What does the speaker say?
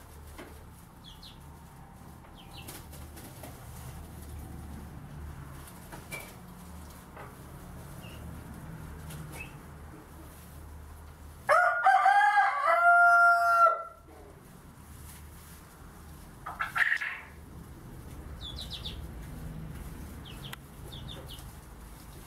(no speech)